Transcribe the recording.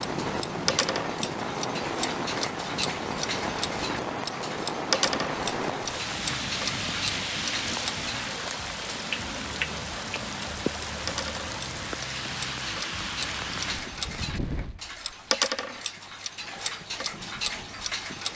(no speech)